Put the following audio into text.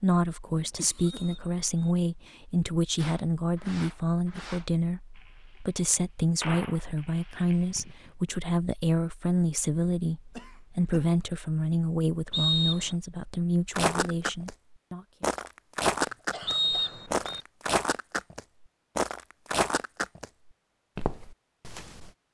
not, of course, to speak in the caressing way into which he had unguardedly fallen before dinner, but to set things right with her by a kindness which would have the air of friendly civility, and prevent her from running away with wrong notions about their mutual relation.